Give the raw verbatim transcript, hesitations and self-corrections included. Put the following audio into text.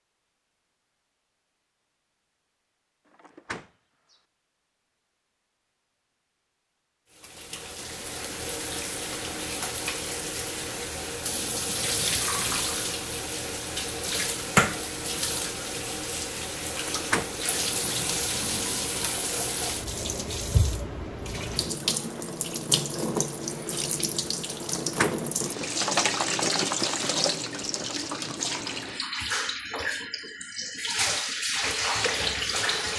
(no speech)